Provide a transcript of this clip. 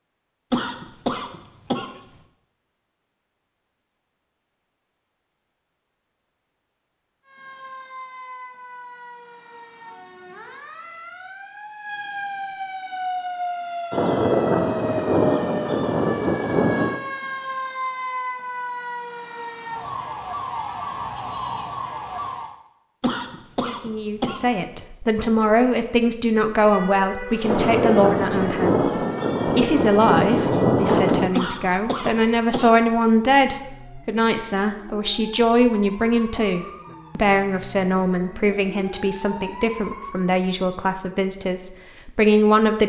Seeking you to say it. Then tomorrow, if things do not go on well, we can take the law in our own hands. If he's alive, they said, turning to go, then I never saw anyone dead. Good night, sir. I wish you joy when you bring him to. The bearing of Sir Norman, proving him to be something different from their usual class of visitors, bringing one of the